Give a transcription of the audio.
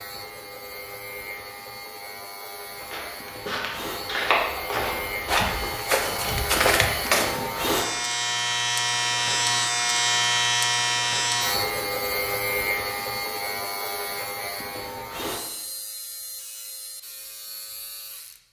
(no speech)